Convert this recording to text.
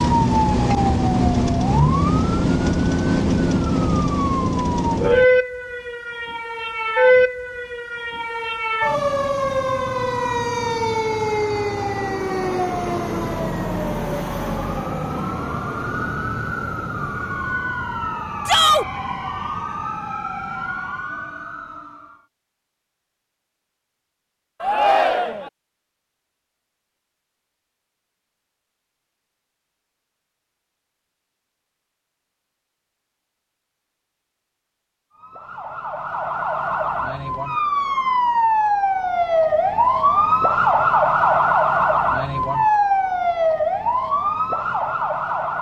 (no speech)